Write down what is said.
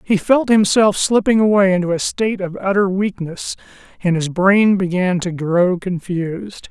He felt himself slipping away into a state of utter weakness, and his brain began to grow confused.